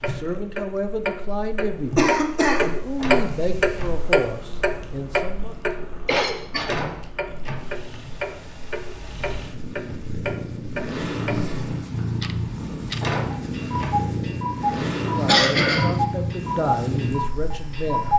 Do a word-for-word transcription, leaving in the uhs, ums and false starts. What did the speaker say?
The servant, however, declined everything, and only begged for a horse and some money. Now, at the prospect of dying in this wretched manner,